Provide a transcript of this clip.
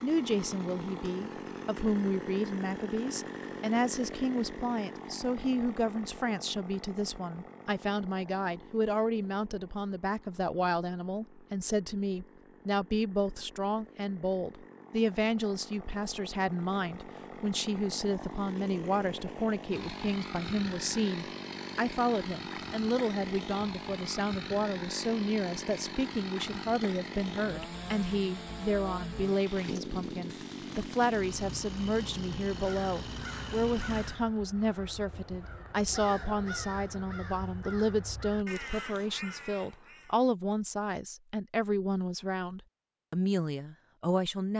New Jason will he be, of whom we read in Maccabees, and as his king was pliant, so he who governs France shall be to this one." I found my guide, who had already mounted upon the back of that wild animal, and said to me, "Now be both strong and bold. The evangelist you pastors had in mind, when she who sitteth upon many waters to fornicate with kings by him was seen. I followed him, and little had we gone before the sound of water was so near us that speaking we should hardly have been heard. And he, thereon, belabouring his pumpkin, the flatteries have submerged me here below, wherewith my tongue was never surfeited. I saw upon the sides and on the bottom the livid stone with perforations filled, all of one size, and every one was round." Amelia, oh, I shall